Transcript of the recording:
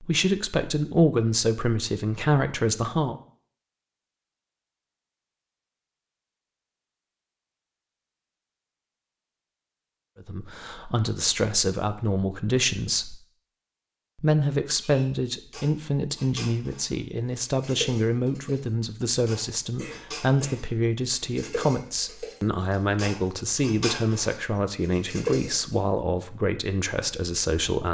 we should expect an organ so primitive in character as the heart. Under the stress of abnormal conditions. Men have expended infinite ingenuity in establishing the remote rhythms of the solar system and the periodicity of comets. I am unable to see that homosexuality in ancient Greece, while of great interest as a social and